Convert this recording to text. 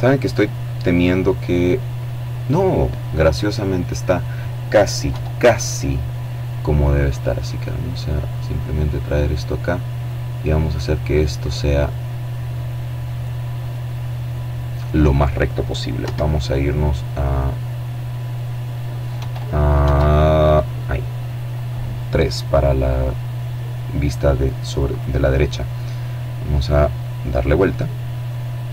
¿Saben que estoy temiendo que... No, graciosamente está casi como debe estar. Así que vamos a simplemente traer esto acá y vamos a hacer que esto sea lo más recto posible. Vamos a irnos ahí, 3 para la vista de la derecha. Vamos a darle vuelta